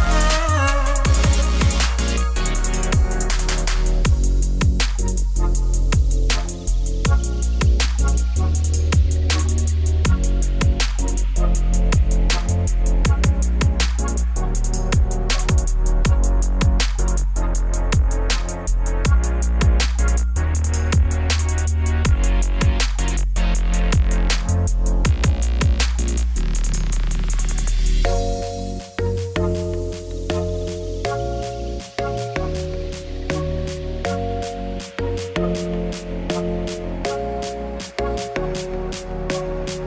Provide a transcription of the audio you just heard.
(no speech)